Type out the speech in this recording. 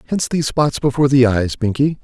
Hence these spots before the eyes, Binky.